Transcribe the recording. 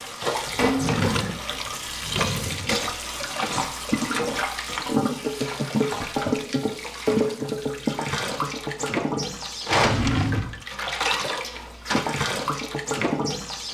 (no speech)